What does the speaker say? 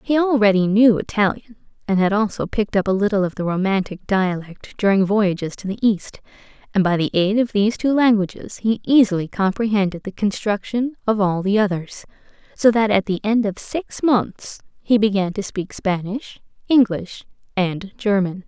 He already knew Italian, and had also picked up a little of the Romantic dialect during voyages to the East, and by the aid of these 2 languages he easily comprehended the construction of all the others, so that at the end of 6 months he began to speak Spanish, English, and German.